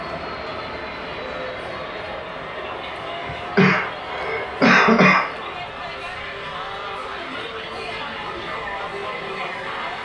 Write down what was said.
(no speech)